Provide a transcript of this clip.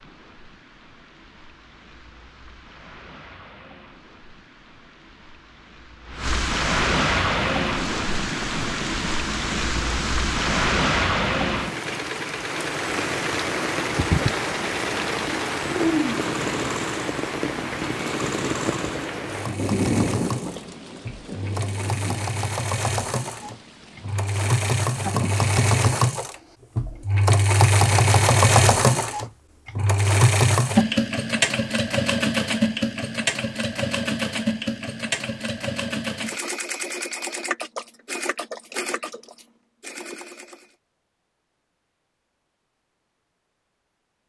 (no speech)